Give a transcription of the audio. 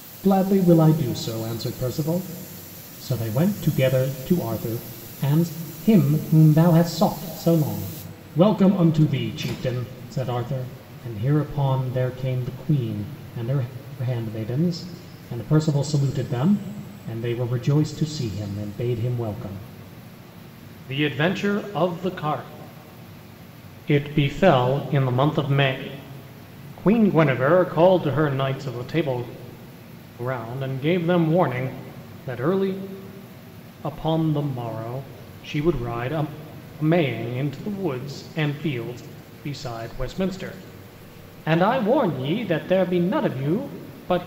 "Gladly will I do so," answered Percival. So they went together to Arthur, and him whom thou hast sought so long. "Welcome unto thee, chieftain," said Arthur. And hereupon there came the queen and her handmaidens, and Percival saluted them, and they were rejoiced to see him, and bade him welcome. The Adventure of the Cart. It befell in the month of May. Queen Guinevere called to her knights of the Table Round, and gave them warning that early upon the morrow she would ride a-maying into the woods and fields beside Westminster. "And I warn ye that there be none of you but